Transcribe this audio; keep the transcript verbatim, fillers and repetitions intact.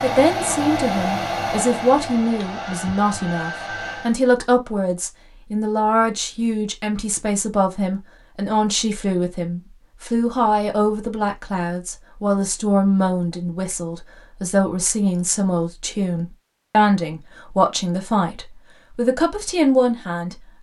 It then seemed to him as if what he knew was not enough, and he looked upwards in the large, huge, empty space above him, and on she flew with him, flew high over the black clouds, while the storm moaned and whistled as though it were singing some old tune. Standing, watching the fight, with a cup of tea in one hand